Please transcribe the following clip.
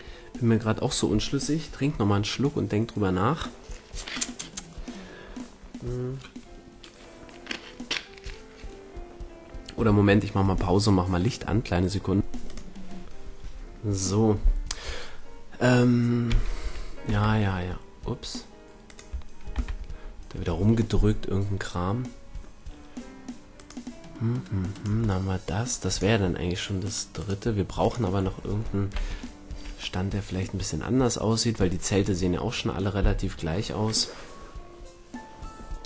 Bin mir gerade auch so unschlüssig. Trink nochmal einen Schluck und denk drüber nach. Oder Moment, ich mache mal Pause und mache mal Licht an. Kleine Sekunde. So. Ja. Ups. Da wieder rumgedrückt, irgendein Kram. Dann haben wir das. Das wäre dann eigentlich schon das dritte. Wir brauchen aber noch irgendeinen Stand, der vielleicht ein bisschen anders aussieht, weil die Zelte sehen ja auch schon alle relativ gleich aus.